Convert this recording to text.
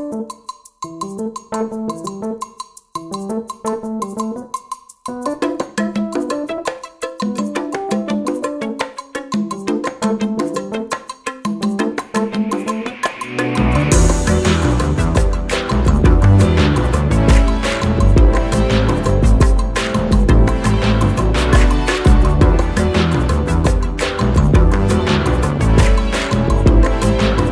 (no speech)